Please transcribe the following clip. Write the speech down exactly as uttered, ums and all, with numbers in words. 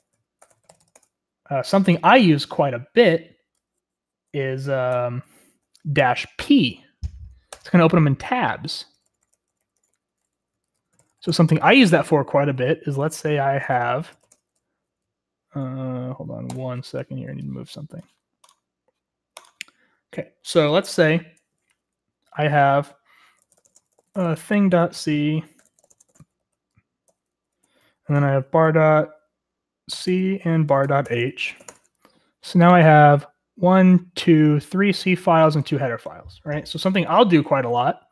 Uh, something I use quite a bit is um, dash P. It's going to open them in tabs. So something I use that for quite a bit is, let's say I have, uh, hold on one second here, I need to move something. Okay, so let's say I have a thing.c, and then I have bar.c and bar.h. So now I have one, two, three C files and two header files, right? So something I'll do quite a lot